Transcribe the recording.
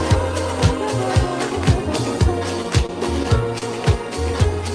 (no speech)